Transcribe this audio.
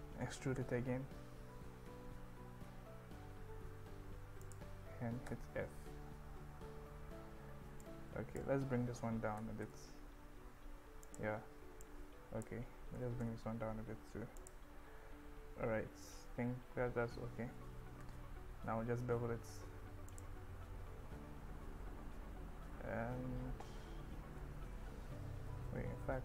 extrude it again and hit F. Okay, let's bring this one down a bit. Yeah, okay, let's bring this one down a bit too. Alright, I think that's okay. Now we'll just bevel it and wait, in fact